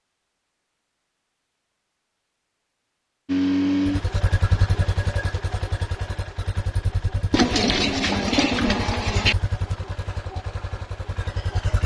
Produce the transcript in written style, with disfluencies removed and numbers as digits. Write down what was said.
(no speech)